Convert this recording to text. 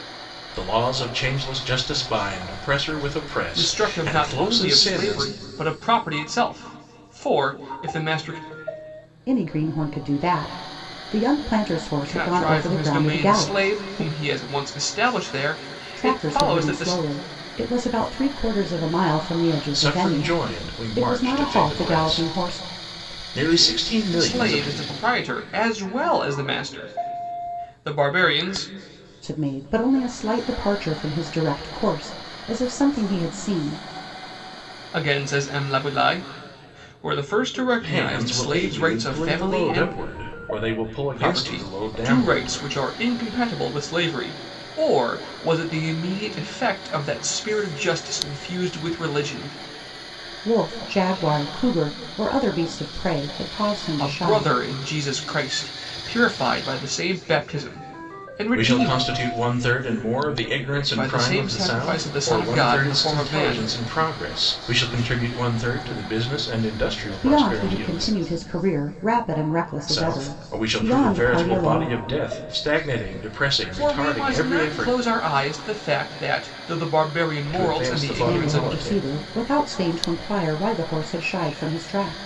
The laws of changeless justice bind oppressor with oppressed. Destruction of not only of slavery, but of property itself. For, if the master... Any greenhorn could do that. The young planter's horse had gone over the ground with a gallop. Slave whom he has once established there, tractors were moving slowly. It was about 3/4 of a mile from the edge of the venue. It was not a halt, the galloping horse. Nearly 16 million. The slave is the proprietor as well as the master. The barbarians had made, but only a slight departure from his direct course, as if something he had seen. Again, says M. Laboulaye, were the first to recognize the slave's rights of family and or they will pull against property, two rights which are incompatible with slavery. Or was it the immediate effect of that spirit of justice infused with religion? Wolf, jaguar, cougar, or other beast of prey had caused him to shine. A brother in Jesus Christ, purified by the same baptism, and redeemed. We shall constitute 1/3 and more of the ignorance and crime of the sacrifice of the Son of God in the form of man. And progress. We shall contribute 1/3 to the business and industrial prosperity. Beyond, he continued his career, rapid and reckless as ever. Or we shall prove a veritable body of death, stagnating, depressing, retarding every effort. Close our eyes to the fact that, though the barbarian morals and the ignorance of without staying to inquire why the horse had shied from his track.